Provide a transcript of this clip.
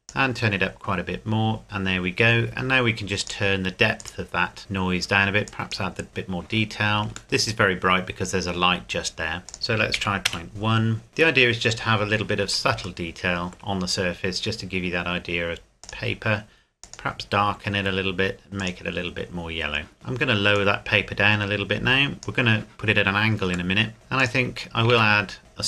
and turn it up quite a bit more, and there we go. And now we can just turn the depth of that noise down a bit, perhaps add a bit more detail. This is very bright because there's a light just there. So let's try 0.1. The idea is just to have a little bit of subtle detail on the surface, just to give you that idea of paper. Perhaps darken it a little bit and make it a little bit more yellow. I'm going to lower that paper down a little bit now. We're going to put it at an angle in a minute, and I think I will add a